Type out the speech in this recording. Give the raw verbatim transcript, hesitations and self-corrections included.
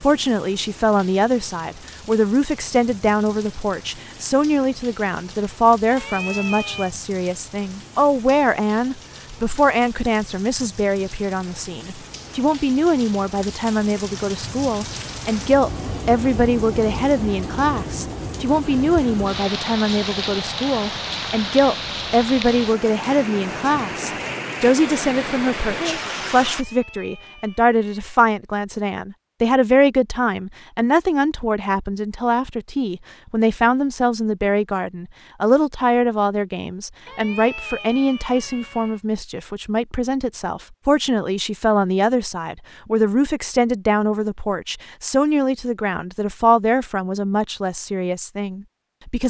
Fortunately, she fell on the other side, where the roof extended down over the porch, so nearly to the ground that a fall therefrom was a much less serious thing. "Oh, where, Anne?" Before Anne could answer, Missus Barry appeared on the scene. "She won't be new anymore by the time I'm able to go to school. And Gil, everybody will get ahead of me in class. She won't be new anymore by the time I'm able to go to school. And Gil, everybody will get ahead of me in class." Josie descended from her perch, flushed with victory, and darted a defiant glance at Anne. They had a very good time, and nothing untoward happened until after tea, when they found themselves in the Barry garden, a little tired of all their games, and ripe for any enticing form of mischief which might present itself. Fortunately, she fell on the other side, where the roof extended down over the porch, so nearly to the ground that a fall therefrom was a much less serious thing. Because